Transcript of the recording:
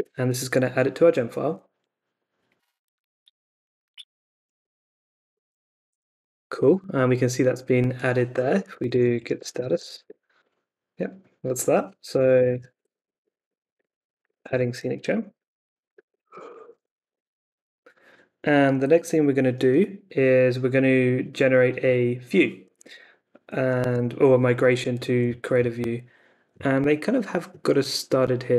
and this is going to add it to our gem file. Cool, and we can see that's been added there. If we do git status, yep, that's that. So adding scenic gem. And the next thing we're going to do is we're going to generate a view or a migration to create a view. And they kind of have got us started here.